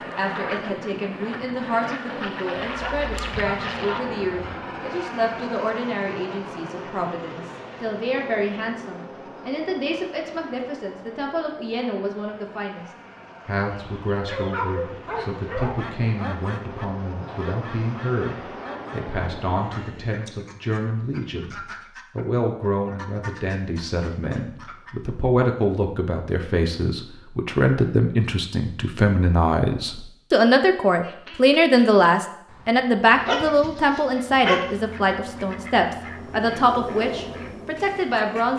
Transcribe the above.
After it had taken root in the hearts of the people and spread its branches over the earth, it was left to the ordinary agencies of providence. Still, they are very handsome, and in the days of its magnificence, the temple of Ueno was one of the finest. Paths were grassed over, so that people came and went upon them without being heard. They passed on to the tents of the German Legion, a well-grown and rather dandy set of men, with a poetical look about their faces, which rendered them interesting to feminine eyes. To another court, plainer than the last, and at the back of the little temple inside it is a flight of stone steps, at the top of which, protected by a bronze